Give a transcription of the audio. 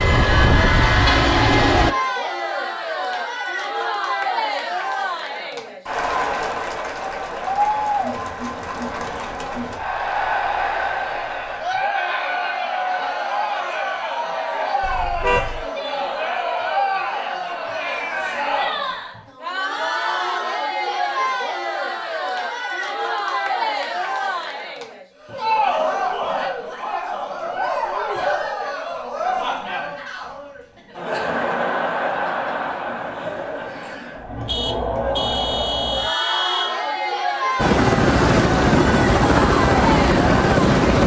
(no speech)